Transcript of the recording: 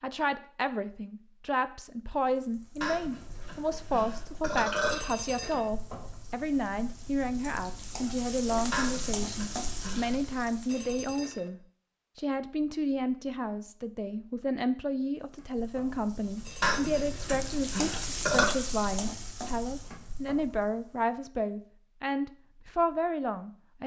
I tried everything, traps and poison, in vain, and was forced to fall back on pussy after all. Every night he rang her up, and she had a long conversation. Many times in the day also. She had been to the empty house that day with an employee of the telephone company, and he had extracted a thick, breathless wire, palette, and any burr rifles both, and, before very long, I